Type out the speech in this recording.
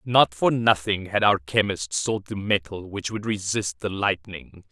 Not for nothing had our chemist sought the metal which would resist the lightning.